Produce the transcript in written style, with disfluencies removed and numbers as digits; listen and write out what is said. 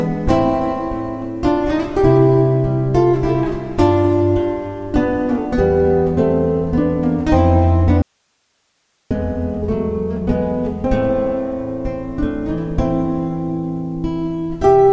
(no speech)